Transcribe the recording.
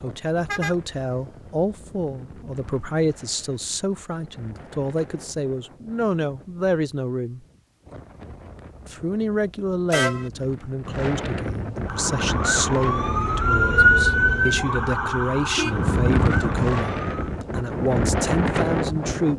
Hotel after hotel, all four of the proprietors still so frightened that all they could say was, "No, there is no room." Through an irregular lane that opened and closed again, the procession slowly moved towards us, issued a declaration in favour of Tacoma, and at once 10,000 troops